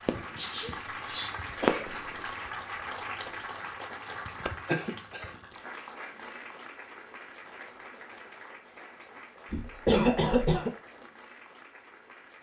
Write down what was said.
(no speech)